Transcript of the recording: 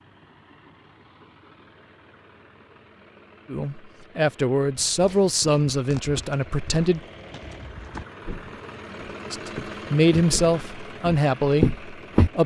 Afterwards, several sums of interest on a pretended made himself, unhappily,